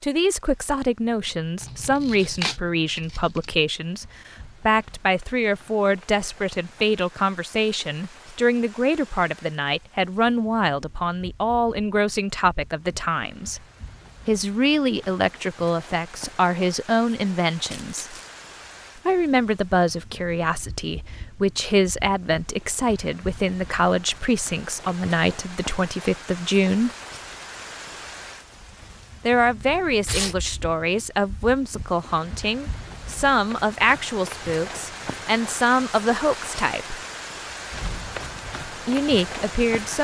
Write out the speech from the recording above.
To these quixotic notions, some recent Parisian publications, backed by 3 or 4 desperate and fatal conversation, during the greater part of the night had run wild upon the all-engrossing topic of the times. His really electrical effects are his own inventions. I remember the buzz of curiosity which his advent excited within the college precincts on the night of the 25th of June. There are various English stories of whimsical haunting, some of actual spooks, and some of the hoax type. Unique appeared so